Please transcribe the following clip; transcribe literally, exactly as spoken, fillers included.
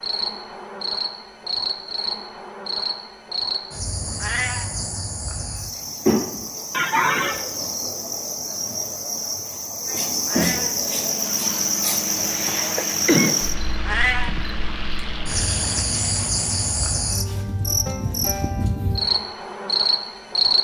(no speech)